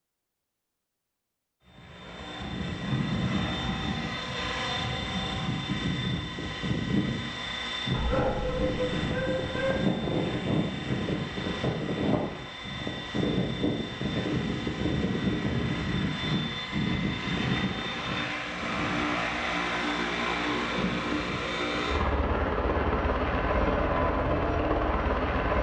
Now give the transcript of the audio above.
(no speech)